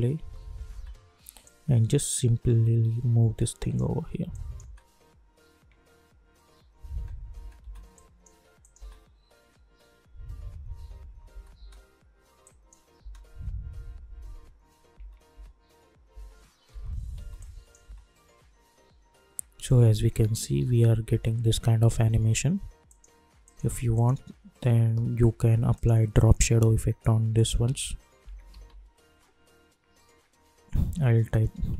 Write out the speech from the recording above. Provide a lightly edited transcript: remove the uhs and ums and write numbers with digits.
and just simply move this thing over here. So as we can see, we are getting this kind of animation. If you want, then you can apply drop shadow effect on this ones. I'll type